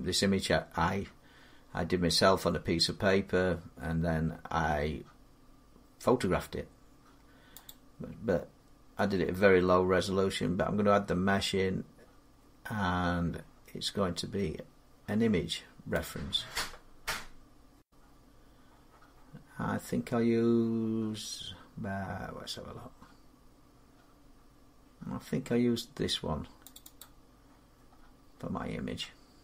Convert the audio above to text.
This image I did myself on a piece of paper, and then I photographed it. But I did it at very low resolution, but I'm going to add the mesh in, and it's going to be an image reference. I think I'll use, let's have a look. I think I used this one for my image.